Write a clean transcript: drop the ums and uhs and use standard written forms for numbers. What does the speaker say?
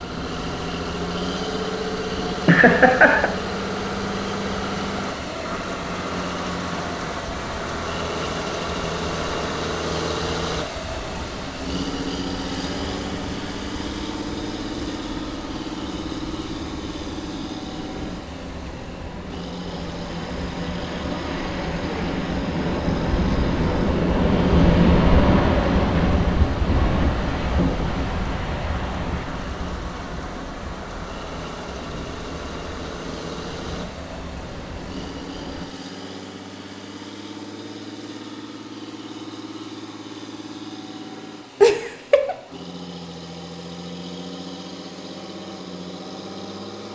(no speech)